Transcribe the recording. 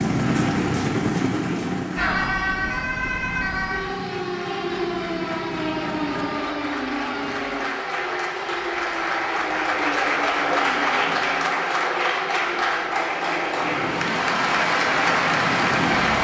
(no speech)